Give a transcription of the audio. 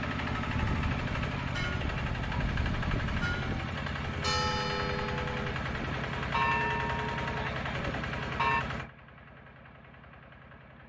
(no speech)